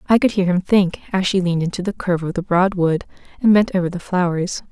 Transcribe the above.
I could hear him think as she leaned into the curve of the broad wood and bent over the flowers.